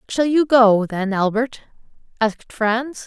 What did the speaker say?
"Shall you go, then, Albert?" asked Franz.